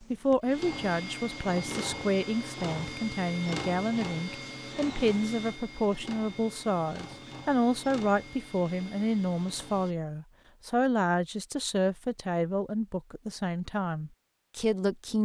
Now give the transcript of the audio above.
Before every judge was placed a square inkstand containing a gallon of ink and pens of a proportionable size, and also right before him an enormous folio, so large as to serve for table and book at the same time. Kid looked keenly